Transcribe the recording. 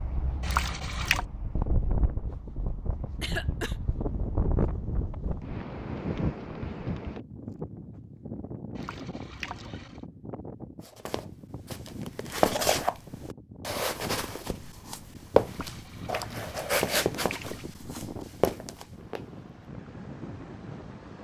(no speech)